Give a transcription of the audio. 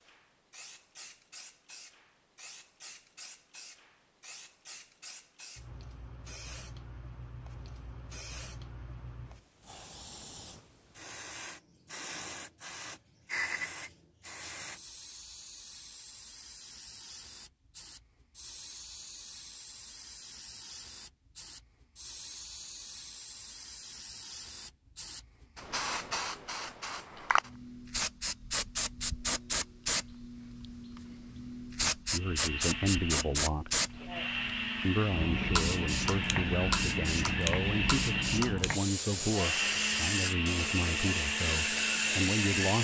Yours is an enviable lot. Remember, I'm sure, when first your wealth began to go, and people sneered at one so poor. I never used my Peter, so, and when you'd lost